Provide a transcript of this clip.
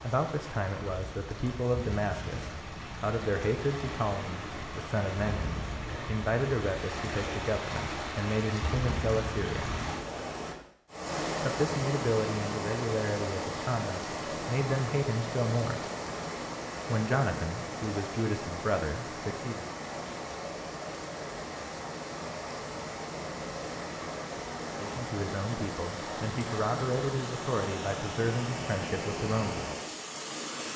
About this time it was that the people of Damascus, out of their hatred to Ptolemy, the son of Mention, invited Aretas to take the government, and made him king of Celesyria. But this mutability and irregularity of his conduct made them hate him still more. When Jonathan, who was Judas' brother, succeeded. To his own people, and he corroborated his authority by preserving his friendship with the Romans.